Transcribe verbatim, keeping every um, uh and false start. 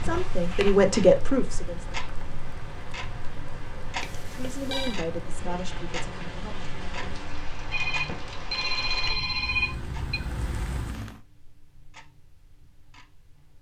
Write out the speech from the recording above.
something that he went to get proofs against them. Reasonably invited the Scottish people to come home.